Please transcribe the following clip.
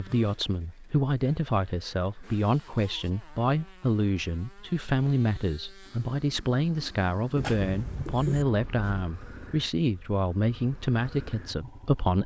the yachtsman, who identified herself beyond question by allusion to family matters, and by displaying the scar of a burn upon her left arm, received while making tomato catsup upon